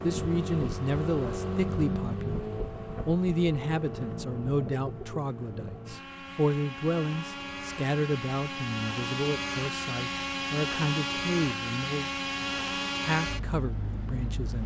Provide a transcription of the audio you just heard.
this region is nevertheless thickly populated. Only the inhabitants are no doubt troglodytes, for their dwellings, scattered about and invisible at first sight, are a kind of cave or mold, half covered with branches and